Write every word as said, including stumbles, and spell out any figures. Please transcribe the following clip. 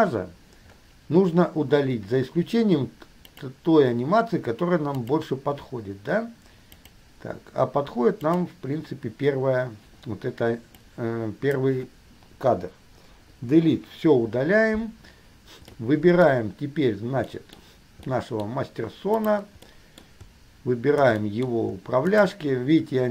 нужно удалить, за исключением той анимации, которая нам больше подходит, да? Так, а подходит нам, в принципе, первая, вот это, э, первый кадр. Delete, все удаляем. Выбираем теперь, значит, нашего мастерсона. Выбираем его управляшки. Видите,